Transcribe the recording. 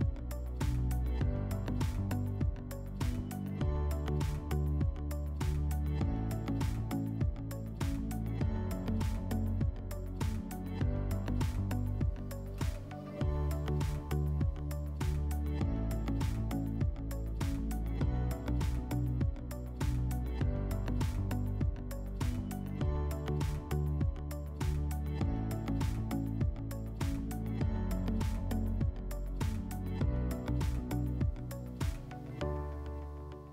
(no speech)